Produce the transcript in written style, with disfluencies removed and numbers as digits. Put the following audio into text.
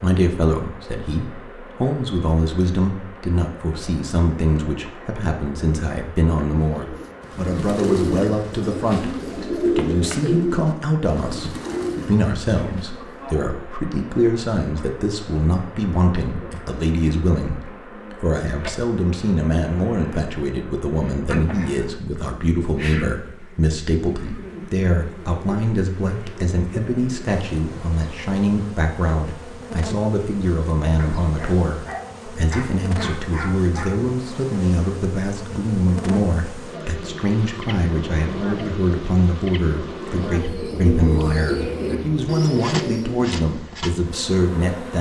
"My dear fellow," said he, "Holmes, with all his wisdom, did not foresee some things which have happened since I have been on the moor. But our brother was well up to the front. Did you see him call out on us? Between ourselves, there are pretty clear signs that this will not be wanting if the lady is willing, for I have seldom seen a man more infatuated with a woman than he is with our beautiful neighbor, Miss Stapleton. There, outlined as black as an ebony statue on that shining background, I saw the figure of a man upon the tor. As if in answer to his words, there rose suddenly out of the vast gloom of the moor that strange cry which I had already heard upon the border of the great Raven Lyre. He was running wildly towards them, his absurd net